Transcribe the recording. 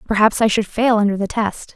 Perhaps I should fail under the test.